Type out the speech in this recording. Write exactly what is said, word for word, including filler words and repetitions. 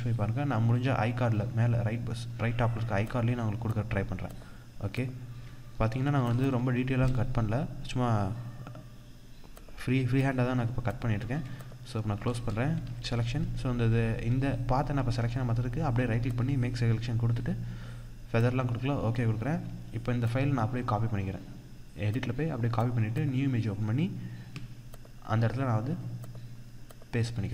Try பண்ணுங்கள். நான் முடிஞ்சால் ஐ கார்டில் மேலே ரைட் பஸ் ரைட் டாப்பில் இருக்க ஐ கார்ட்லேயும் நான் உங்களுக்கு கொடுக்க ட்ரை பண்ணுறேன். ஓகே, பார்த்தீங்கன்னா நாங்கள் வந்து ரொம்ப டீட்டெயிலாக கட் பண்ணல, சும்மா ஃப்ரீ ஃப்ரீ ஹேண்டாக தான் நான் இப்போ கட் பண்ணியிருக்கேன். ஸோ இப்போ நான் க்ளோஸ் பண்ணுறேன் செலெக்ஷன். ஸோ இந்த இது இந்த பார்த்து நான் இப்போ செலெக்ஷனை மாற்றுறதுக்கு அப்படியே ரைட் கிளிக் பண்ணி மேக் செலெக்ஷன் கொடுத்துட்டு ஃபெதர்லாம் கொடுக்கல, ஓகே கொடுக்குறேன். இப்போ இந்த ஃபைல் நான் அப்படியே காப்பி பண்ணிக்கிறேன். எடிட்டில் போய் அப்படியே காப்பி பண்ணிவிட்டு நியூ இமேஜ் ஓப்பன் பண்ணி அந்த இடத்துல நான் வந்து பேஸ்ட் பண்ணிக்கிறேன்.